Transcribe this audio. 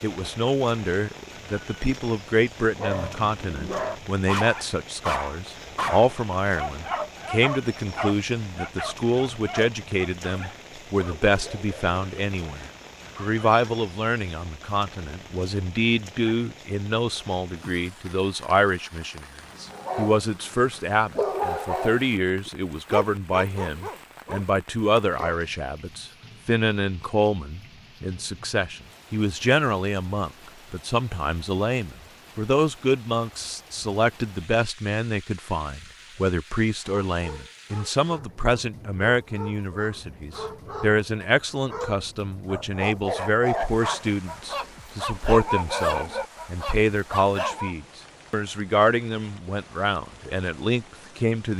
It was no wonder that the people of Great Britain and the continent, when they met such scholars, all from Ireland, came to the conclusion that the schools which educated them were the best to be found anywhere. The revival of learning on the continent was indeed due in no small degree to those Irish missionaries. He was its first abbot, and for 30 years it was governed by him and by 2 other Irish abbots, Finan and Coleman, in succession. He was generally a monk, but sometimes a layman, for those good monks selected the best man they could find, whether priest or layman. In some of the present American universities, there is an excellent custom which enables very poor students to support themselves and pay their college fees. Rumors regarding them went round, and at length came to the